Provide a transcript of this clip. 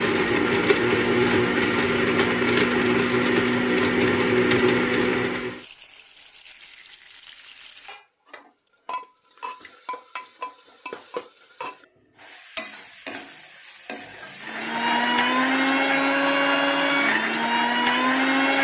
(no speech)